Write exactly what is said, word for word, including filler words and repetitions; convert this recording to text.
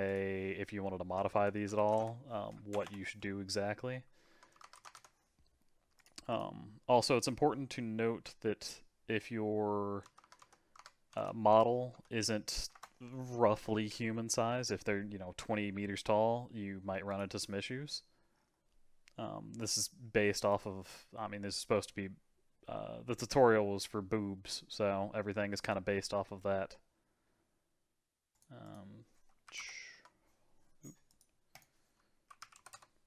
if you wanted to modify these at all, um, what you should do exactly. Um, also, it's important to note that if your uh, model isn't roughly human size, if they're, you know, twenty meters tall, you might run into some issues. Um, this is based off of, I mean, this is supposed to be, uh, the tutorial was for boobs, so everything is kind of based off of that. Um,